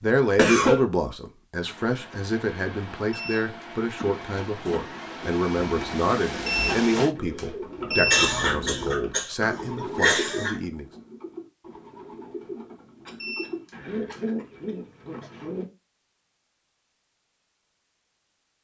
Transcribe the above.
There lay the alder blossom, as fresh as if it had been placed there but a short time before, and Remembrance nodded, and the old people, decked with crowns of gold, sat in the flat of the evenings.